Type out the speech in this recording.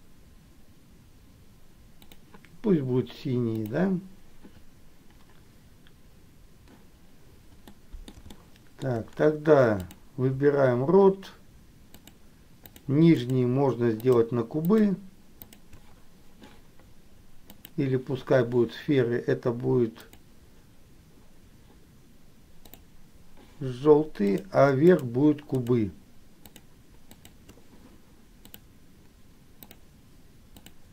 Пусть будет синий, да? Так, тогда выбираем род. Нижний можно сделать на кубы. Или пускай будут сферы. Это будет желтый, а верх будет кубы.